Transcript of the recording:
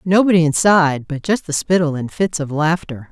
Nobody inside, but just the spittle and fits of laughter.